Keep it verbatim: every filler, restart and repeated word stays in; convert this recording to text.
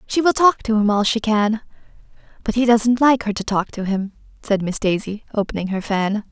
She will talk to him all she can. But he doesn't like her to talk to him, said Miss Daisy, opening her fan.